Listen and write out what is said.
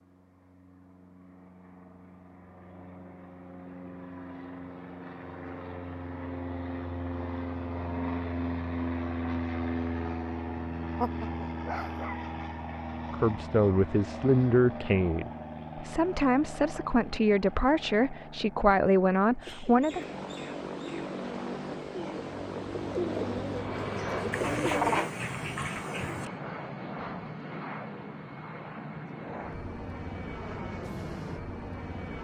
Curbstone with his slender cane. Sometime subsequent to your departure, she quietly went on, one of the...